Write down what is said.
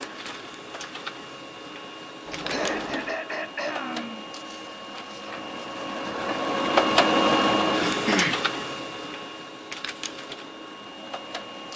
(no speech)